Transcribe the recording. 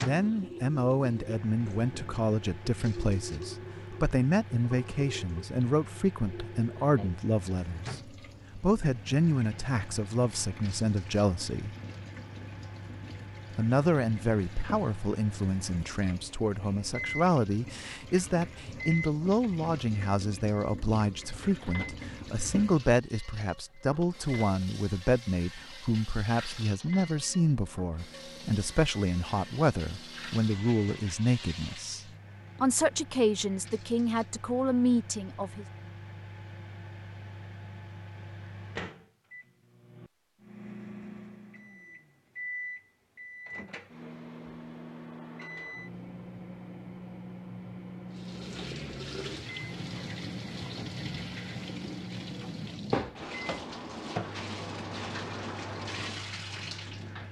Then M.O. and Edmund went to college at different places, but they met in vacations and wrote frequent and ardent love letters. Both had genuine attacks of lovesickness and of jealousy. Another and very powerful influence in tramps toward homosexuality is that in the low lodging houses they are obliged to frequent, a single bed is perhaps doubled to one with a bedmate whom perhaps he has never seen before, and especially in hot weather, when the rule is nakedness. On such occasions, the king had to call a meeting of his...